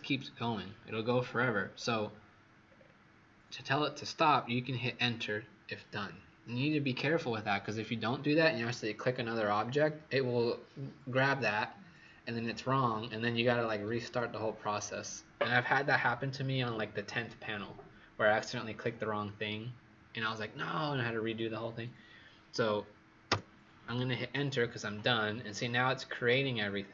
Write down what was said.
keeps going. It'll go forever. So to tell it to stop, you can hit enter if done. You need to be careful with that, because if you don't do that and you actually click another object, it will grab that and then it's wrong, and then you gotta like restart the whole process. And I've had that happen to me on like the 10th panel, where I accidentally clicked the wrong thing and I was like, no, and I had to redo the whole thing. So I'm gonna hit enter because I'm done, and see now it's creating everything.